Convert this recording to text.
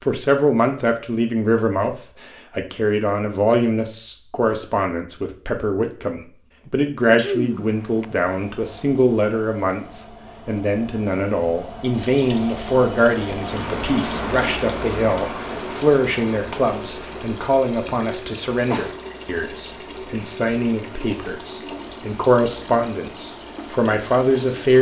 For several months after leaving Rivermouth, I carried on a voluminous correspondence with Pepper Whitcomb, but it gradually dwindled down to a single letter a month, and then to none at all. In vain the 4 guardians and Baptiste rushed up the hill, flourishing their clubs and calling upon us to surrender, and signing of papers, and correspondence, for my father's affairs